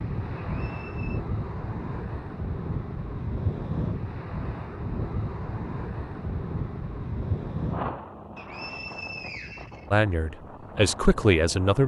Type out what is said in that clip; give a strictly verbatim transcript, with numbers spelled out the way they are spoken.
Lanyard, as quickly as another